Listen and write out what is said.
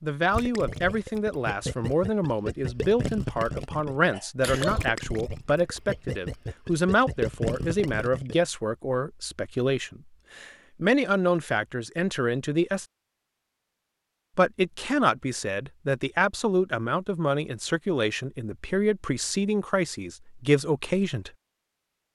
The value of everything that lasts for more than a moment is built in part upon rents that are not actual but expectative, whose amount, therefore, is a matter of guesswork or speculation. Many unknown factors enter into the estimate. But it cannot be said that the absolute amount of money in circulation in the period preceding crises gives occasion to